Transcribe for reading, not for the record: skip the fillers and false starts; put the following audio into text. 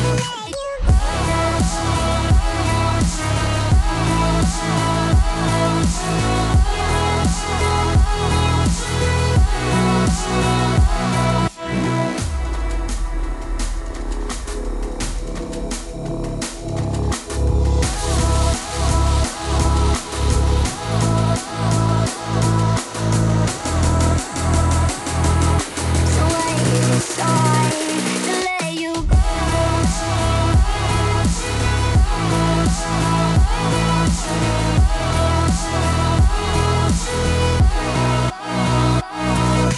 (no speech)